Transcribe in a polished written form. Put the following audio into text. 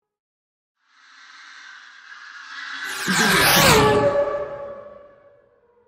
(no speech)